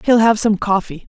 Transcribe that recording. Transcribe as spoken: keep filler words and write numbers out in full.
He'll have some coffee.